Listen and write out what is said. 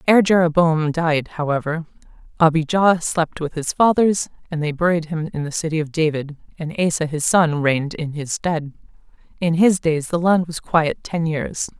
Ere Jeroboam died, however, Abijah slept with his fathers, and they buried him in the city of David, and Asa his son reigned in his stead. In his days the land was quiet 10 years.